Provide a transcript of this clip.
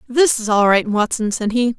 "This is all right, Watson," said he.